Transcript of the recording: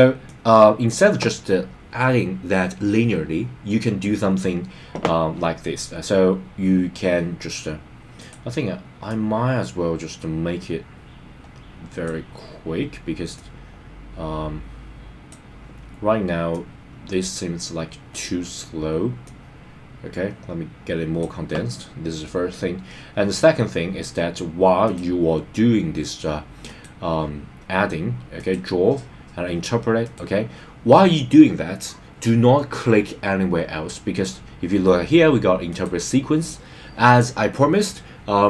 So instead of just adding that linearly, you can do something like this. So you can just, I think I might as well just make it very quick, because right now this seems like too slow. Okay, let me get it more condensed. This is the first thing. And the second thing is that while you are doing this adding, okay, draw and interpolate, okay, while you're doing that, do not click anywhere else, because if you look here, we got interpolate sequence. As I promised,